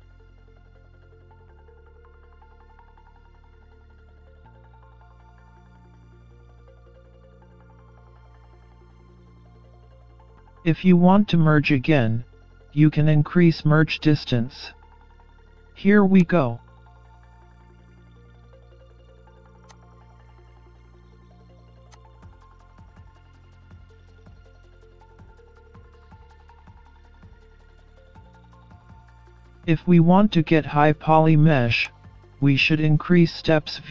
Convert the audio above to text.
If you want to merge again, you can increase merge distance. Here we go. If we want to get high poly mesh, we should increase steps